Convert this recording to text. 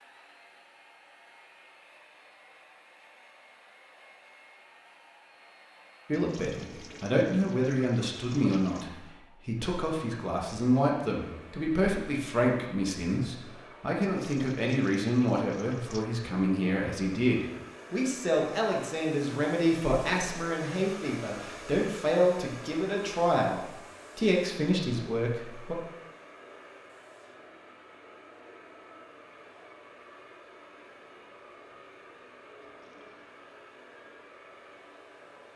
Philip, I don't know whether he understood me or not. He took off his glasses and wiped them. To be perfectly frank, Miss Innes, I cannot think of any reason whatever for his coming here as he did. We sell Alexander's remedy for asthma and hay fever. Don't fail to give it a trial. TX finished his work. What?